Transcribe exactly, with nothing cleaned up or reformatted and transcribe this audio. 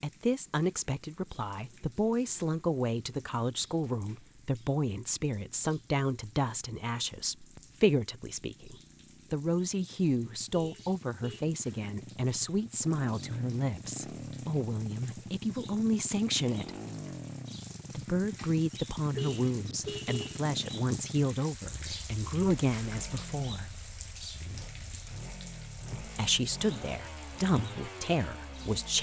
At this unexpected reply, the boys slunk away to the college schoolroom, their buoyant spirits sunk down to dust and ashes, figuratively speaking. The rosy hue stole over her face again, and a sweet smile to her lips. "Oh, William, if you will only sanction it." The bird breathed upon her wounds, and the flesh at once healed over and grew again as before. As she stood there, dumb with terror, was